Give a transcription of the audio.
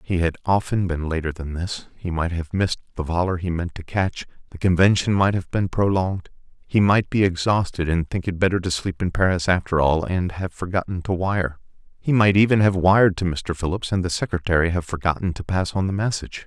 He had often been later than this. He might have missed the volor he meant to catch. The convention might have been prolonged. He might be exhausted and think it better to sleep in Paris after all and have forgotten to wire. He might even have wired to Mr. Phillips and the secretary have forgotten to pass on the message.